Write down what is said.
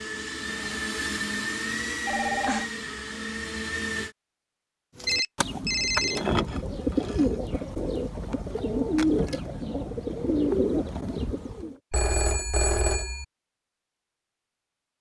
(no speech)